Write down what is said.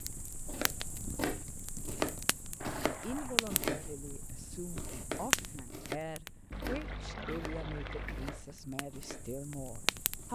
Involuntarily assume an off-hand head, which Ilya made the princess marry still more.